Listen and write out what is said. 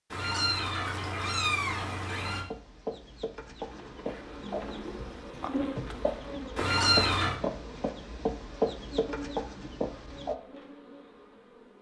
(no speech)